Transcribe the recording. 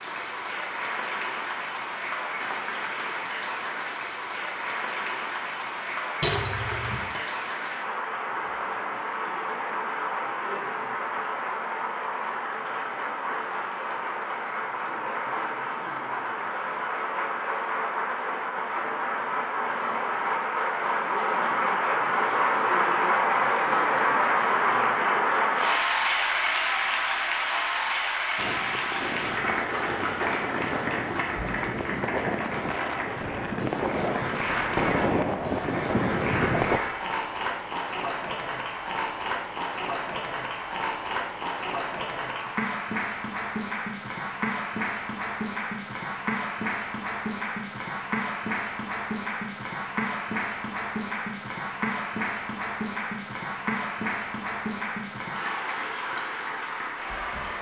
(no speech)